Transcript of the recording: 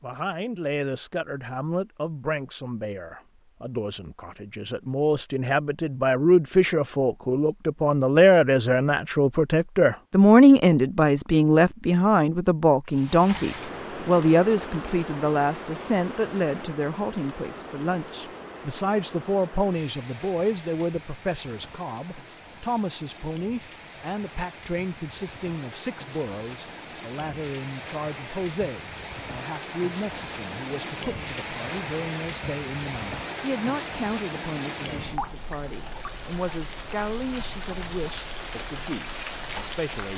Behind lay the scattered hamlet of Branksome-Bare, a dozen cottages at most, inhabited by rude fisher folk who looked upon the laird as their natural protector. The morning ended by his being left behind with a balking donkey, while the others completed the last ascent that led to their halting place for lunch. Besides the 4 ponies of the boys, there were the professor's cob, Thomas's pony, and a pack train consisting of 6 burros, the latter in charge of Jose, a half-breed Mexican who was to cook for the party during their stay in the mountains. He had not counted upon this addition to the party, and was as scowling as she could have wished it could be, especially